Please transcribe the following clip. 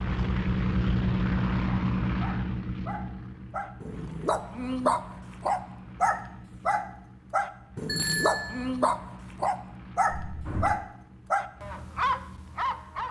(no speech)